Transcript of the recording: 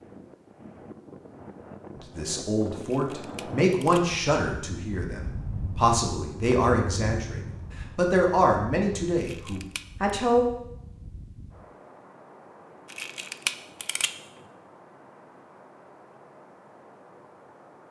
This old fort make one shudder to hear them. Possibly they are exaggerating, but there are many today who... 阿秋。